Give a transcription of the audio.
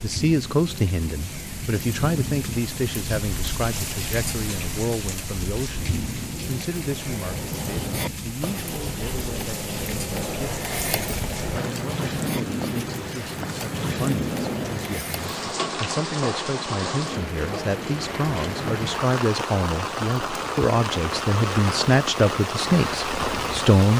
The sea is close to Hindon, but if you try to think of these fish as having described a trajectory in a whirlwind from the ocean, consider this remarkable statement. The usual whirlwind explanation is given, but in what material these snakes exist in such abundance is yet missing. And something that strikes my attention here is that these frogs are described as almost like other objects that had been snatched up with the snakes. Stone,